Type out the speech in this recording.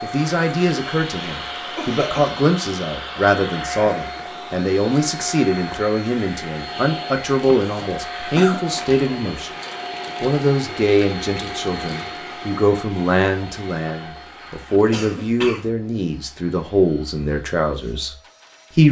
If these ideas occurred to him, he but caught glimpses of, rather than saw them, and they only succeeded in throwing him into an unutterable and almost painful state of emotion. One of those gay and gentle children who go from land to land, affording a view of their needs through the holes in their trousers.